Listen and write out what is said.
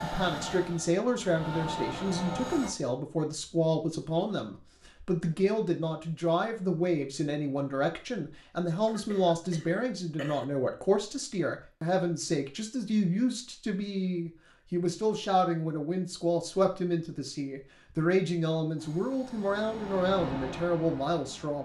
panic-stricken sailors ran to their stations and took in sail before the squall was upon them. But the gale did not drive the waves in any one direction, and the helmsman lost his bearings and did not know what course to steer. For heaven's sake, just as you used to be... He was still shouting when a wind squall swept him into the sea. The raging elements whirled him around and around in a terrible maelstrom.